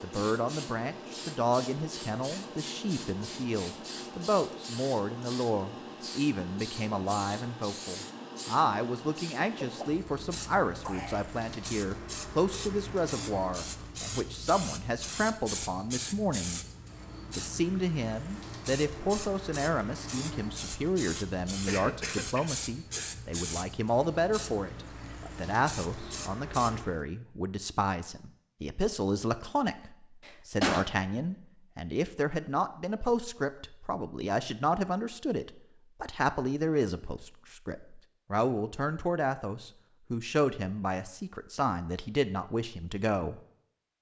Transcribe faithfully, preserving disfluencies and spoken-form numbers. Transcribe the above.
The bird on the branch, the dog in his kennel, the sheep in the field, the boats moored in the Loire, even became alive and vocal. I was looking anxiously for some iris roots I planted here, close to this reservoir, and which someone has trampled upon this morning. It seemed to him that if Porthos and Aramis deemed him superior to them in the art of diplomacy, they would like him all the better for it, but that Athos, on the contrary, would despise him. "The epistle is laconic," said D'Artagnan, "and if there had not been a postscript, probably I should not have understood it. But happily there is a postscript." Raoul turned toward Athos, who showed him by a secret sign that he did not wish him to go.